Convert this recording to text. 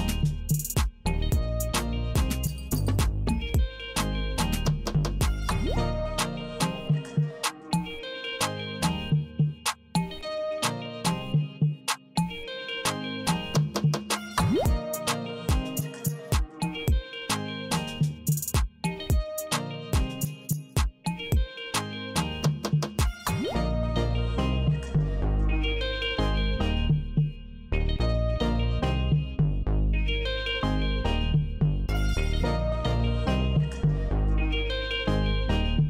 (no speech)